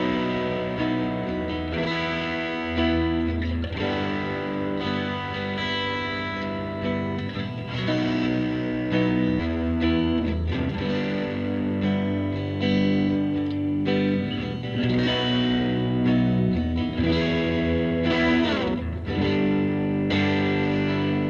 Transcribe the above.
(no speech)